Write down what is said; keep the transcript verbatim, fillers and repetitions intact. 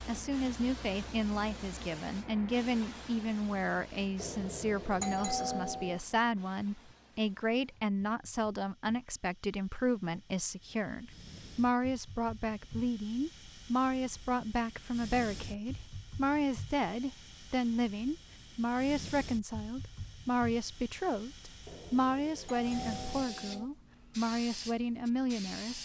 As soon as new faith in life is given, and given even where a sincere prognosis must be a sad one, a great and not seldom unexpected improvement is secured. Marius brought back bleeding. Marius brought back from a barricade. Marius dead, then living. Marius reconciled. Marius betrothed. Marius wedding a poor girl. Marius wedding a millionairess.